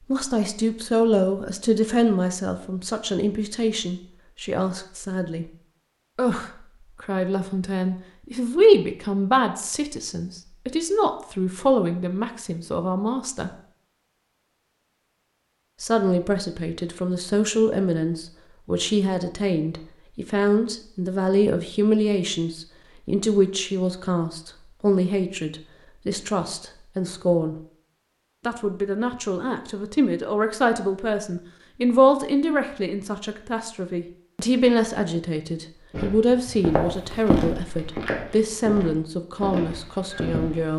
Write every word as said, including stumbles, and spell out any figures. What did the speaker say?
"Must I stoop so low as to defend myself from such an imputation?" she asked sadly. "Ugh!" cried La Fontaine, "if we become bad citizens, it is not through following the maxims of our master." Suddenly precipitated from the social eminence which he had attained, he found, in the valley of humiliations into which he was cast, only hatred, distrust, and scorn. That would be the natural act of a timid or excitable person involved indirectly in such a catastrophe. Had he been less agitated, he would have seen what a terrible effort this semblance of calmness cost the young girl.